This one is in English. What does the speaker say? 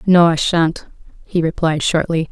"No, I shan't," he replied shortly,